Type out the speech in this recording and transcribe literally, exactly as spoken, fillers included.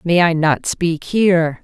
May I not speak here?